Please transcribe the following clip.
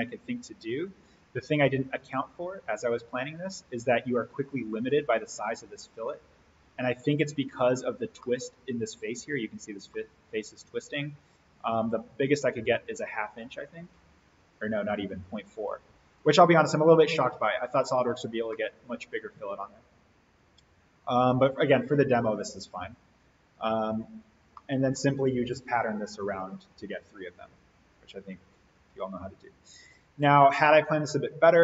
I could think to do. The thing I didn't account for as I was planning this is that you are quickly limited by the size of this fillet. And I think it's because of the twist in this face here. You can see this face is twisting. The biggest I could get is a 1/2 inch, I think. Or no, not even, 0.4. Which I'll be honest, I'm a little bit shocked by. I thought SolidWorks would be able to get much bigger fillet on there. But again, for the demo, this is fine. And then simply you just pattern this around to get 3 of them, which I think you all know how to do. Now, had I planned this a bit better,